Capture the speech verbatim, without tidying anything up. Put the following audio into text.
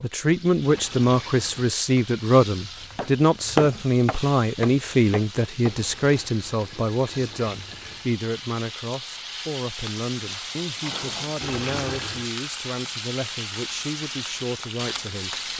The treatment which the Marquis received at Rudham did not certainly imply any feeling that he had disgraced himself by what he had done, either at Manor Cross or up in London. He could hardly now refuse to answer the letters which she would be sure to write to him.